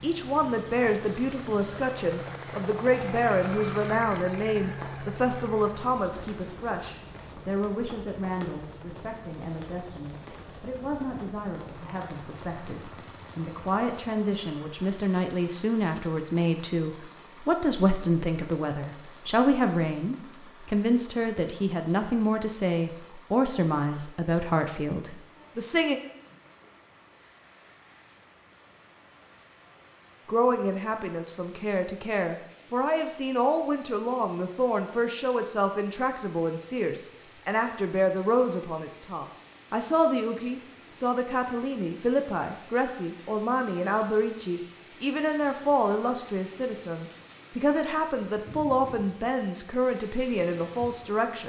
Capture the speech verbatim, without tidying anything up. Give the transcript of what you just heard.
each one that bears the beautiful escutcheon of the great baron whose renown and name the festival of Thomas keepeth fresh. There were wishes at Randalls respecting Emma's destiny, but it was not desirable to have them suspected, and the quiet transition which Mister Knightley soon afterwards made to "What does Weston think of the weather? Shall we have rain?" convinced her that he had nothing more to say or surmise about Hartfield. The singing growing in happiness from care to care, for I have seen all winter long the thorn first show itself intractable and fierce, and after bear the rose upon its top. I saw the Uki, saw the Catilini, Philippi, Greci, Ormani, and Alberici, even in their fall illustrious citizens, because it happens that full often bends current opinion in the false direction.